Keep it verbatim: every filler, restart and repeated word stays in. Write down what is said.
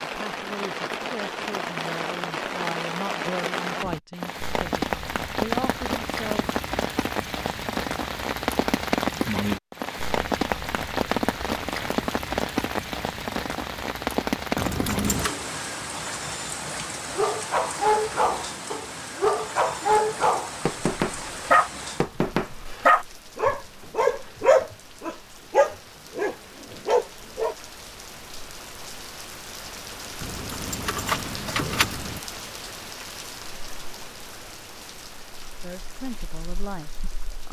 Catholic Church are not very inviting. They offer themselves. First principle of life.